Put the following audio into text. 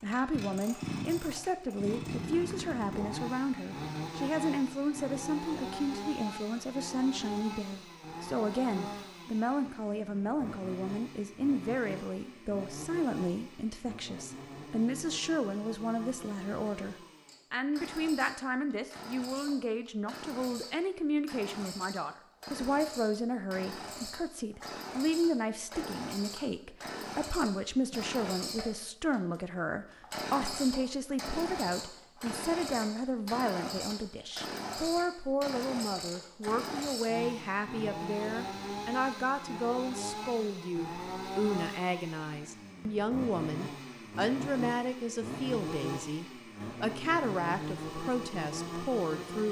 The happy woman imperceptibly diffuses her happiness around her. She has an influence that is something akin to the influence of a sunshiny day. So again, the melancholy of a melancholy woman is invariably, though silently, infectious. And Mrs. Sherwin was one of this latter order. And between that time and this, you will engage not to hold any communication with my daughter. His wife rose in a hurry and curtsied, leaving the knife sticking in the cake, upon which Mr. Sherwin, with a stern look at her, ostentatiously pulled it out and set it down rather violently on the dish. Poor little mother, working away happy up there, and I've got to go and scold you, Una agonized. Young woman, undramatic as a field daisy, a cataract of protest poured through